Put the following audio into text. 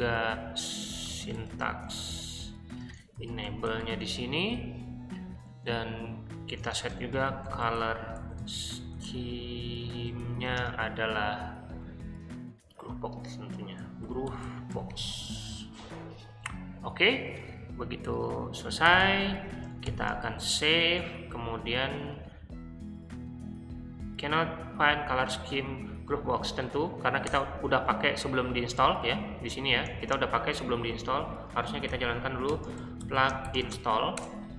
Juga sintaks enable-nya di sini, dan kita set juga color scheme-nya adalah Groovebox tentunya, Groovebox. Oke, begitu selesai kita akan save, kemudian cannot find color scheme Groovebox tentu karena kita udah pakai sebelum diinstal ya. Di sini ya, kita udah pakai sebelum diinstal, harusnya kita jalankan dulu plug install.